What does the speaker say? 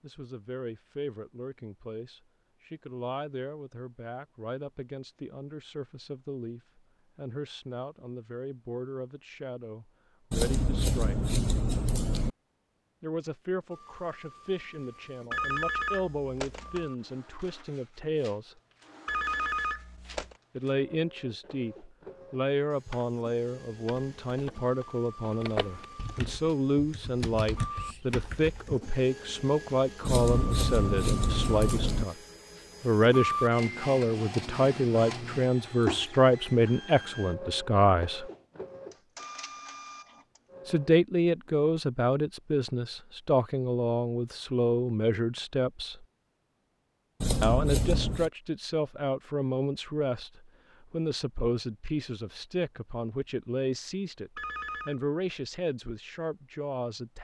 This was a very favorite lurking place. She could lie there with her back right up against the under surface of the leaf, and her snout on the very border of its shadow, ready to strike. There was a fearful crush of fish in the channel, and much elbowing with fins and twisting of tails. It lay inches deep, layer upon layer of one tiny particle upon another, and so loose and light that a thick, opaque, smoke-like column ascended at the slightest touch. A reddish-brown color with the tiger-like transverse stripes made an excellent disguise. Sedately it goes about its business, stalking along with slow, measured steps. Now, and it just stretched itself out for a moment's rest, when the supposed pieces of stick upon which it lay seized it, and voracious heads with sharp jaws attacked